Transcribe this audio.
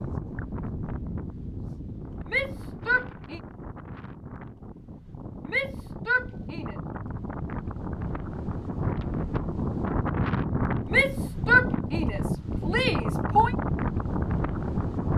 Mr. Penis, please point.